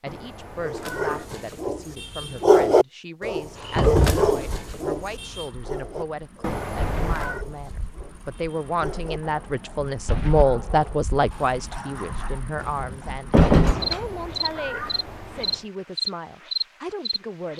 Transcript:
At each burst of laughter that proceeded from her friend, she raised, as if annoyed, her white shoulders in a poetical and mild manner. But they were wanting in that richfulness of mould that was likewise to be wished in her arms and hands. "No, Montalais," said she with a smile. "I don't think a word